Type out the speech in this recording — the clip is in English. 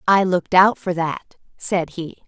"I looked out for that," said he.